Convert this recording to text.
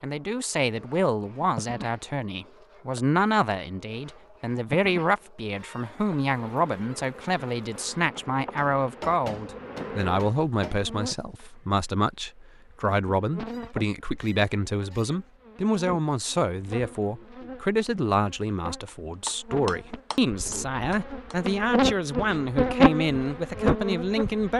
And they do say that Will was at our tourney. Was none other, indeed, than the very Roughbeard from whom young Robin so cleverly did snatch my arrow of gold. Then I will hold my purse myself, Master Much, cried Robin, putting it quickly back into his bosom. Demoiselle Monceux, therefore, credited largely Master Ford's story. It seems, sire, that the archer is one who came in with a company of Lincoln